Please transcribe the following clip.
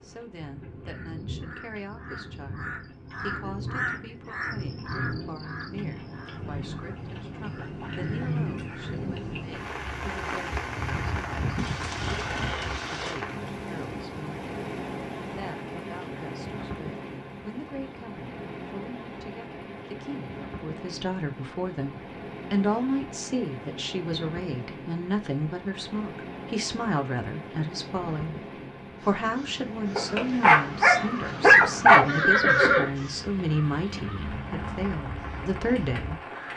So then, that none should carry off this child, he caused it to be proclaimed far and near, by script and trumpet, that he alone should live in it for the rest of his life. That without rest was good. When the great company were fully met together, the king brought forth his daughter before them, and all might see that she was arrayed in nothing but her smock. He smiled rather at his folly. For how should one so young and slender succeed in a business wherein so many mighty men had failed? The third day,